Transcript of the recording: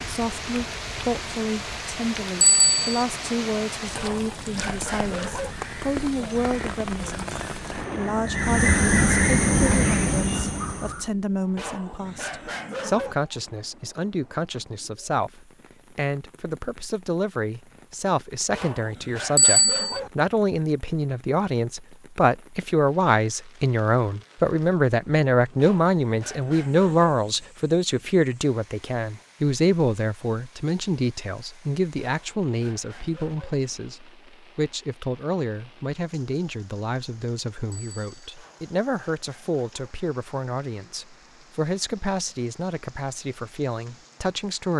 softly, thoughtfully, tenderly. The last 2 words was breathed into the silence, holding a world of reminiscence. A large-hearted woman's faithful remembrance of tender moments in the past. Self-consciousness is undue consciousness of self, and for the purpose of delivery, self is secondary to your subject, not only in the opinion of the audience, but, if you are wise, in your own. But remember that men erect no monuments and weave no laurels for those who fear to do what they can. He was able, therefore, to mention details and give the actual names of people and places, which, if told earlier, might have endangered the lives of those of whom he wrote. It never hurts a fool to appear before an audience, for his capacity is not a capacity for feeling. Touching stories